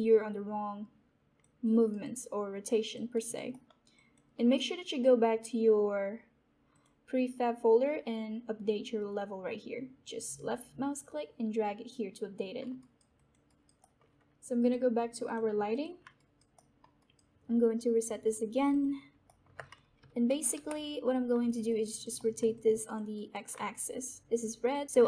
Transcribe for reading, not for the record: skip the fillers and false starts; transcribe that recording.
you're on the wrong movements or rotation per se. And make sure that you go back to your prefab folder and update your level right here. Just left mouse click and drag it here to update it. So I'm going to go back to our lighting. I'm going to reset this again. And basically what I'm going to do is just rotate this on the x-axis. This is red, so